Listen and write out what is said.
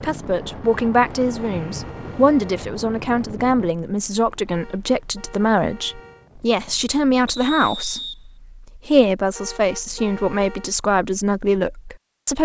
Cuthbert, walking back to his rooms, wondered if it was on account of the gambling that Mrs. Octagon objected to the marriage. "Yes, she turned me out of the house." Here Basil's face assumed what may be described as an ugly look.